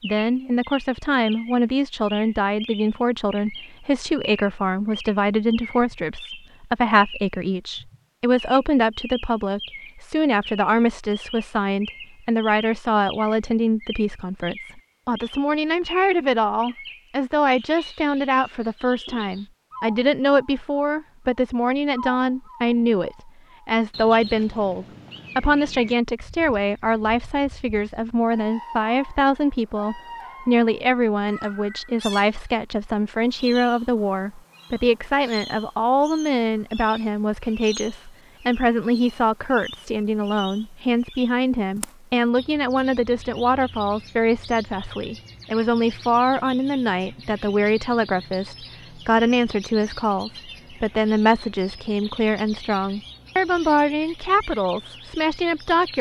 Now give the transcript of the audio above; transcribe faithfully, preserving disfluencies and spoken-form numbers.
Then, in the course of time, one of these children died, leaving four children. His two-acre farm was divided into four strips, of a half acre each. It was opened up to the public soon after the armistice was signed, and the writer saw it while attending the peace conference. Oh, this morning I'm tired of it all, as though I just found it out for the first time. I didn't know it before, but this morning at dawn, I knew it, as though I'd been told. Upon this gigantic stairway are life-size figures of more than five thousand people, nearly every one of which is a life sketch of some French hero of the war. But the excitement of all the men about him was contagious, and presently he saw Kurt standing alone, hands behind him, and looking at one of the distant waterfalls very steadfastly. It was only far on in the night that the weary telegraphist got an answer to his calls, but then the messages came clear and strong. They're bombarding capitals, smashing up dockyards.